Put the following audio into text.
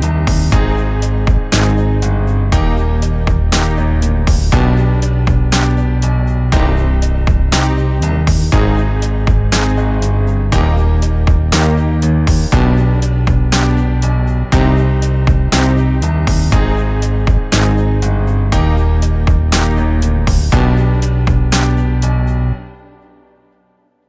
(no speech)